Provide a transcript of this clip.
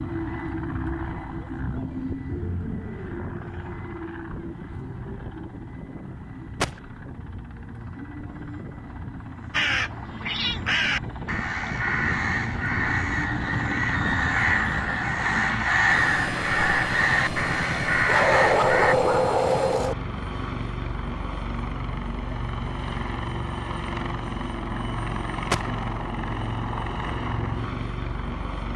(no speech)